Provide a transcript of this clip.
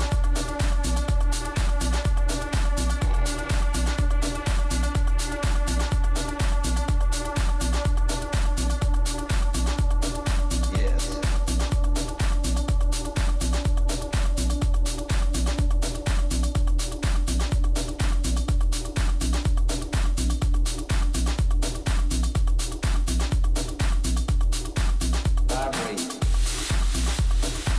(no speech)